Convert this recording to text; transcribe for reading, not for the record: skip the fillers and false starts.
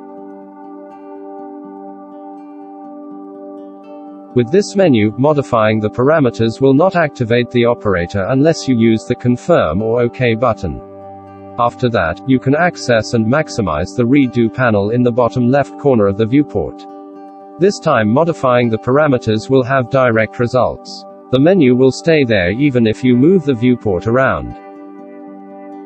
With this menu, modifying the parameters will not activate the operator unless you use the Confirm or OK button. After that, you can access and maximize the Redo panel in the bottom left corner of the viewport. This time modifying the parameters will have direct results. The menu will stay there even if you move the viewport around.